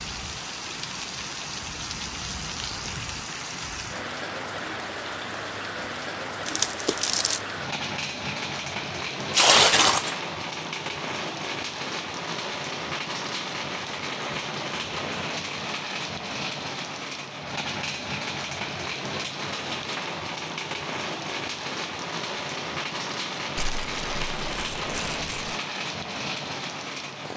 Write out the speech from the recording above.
(no speech)